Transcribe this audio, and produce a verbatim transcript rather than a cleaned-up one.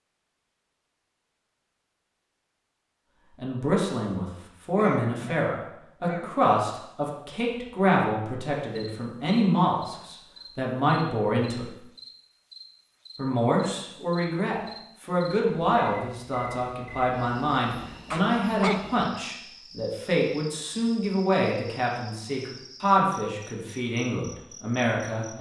and bristling with foraminifera, a crust of caked gravel protected it from any mollusks that might bore into it. Remorse or regret? For a good while these thoughts occupied my mind, and I had a hunch that fate would soon give away the captain's secret. Codfish could feed England, America,